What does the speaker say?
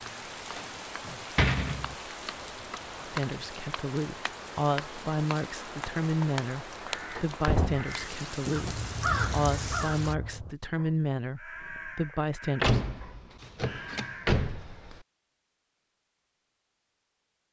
Bystanders kept aloof, awed by Mark's determined manner. The bystanders kept aloof, awed by Mark's determined manner. The bystanders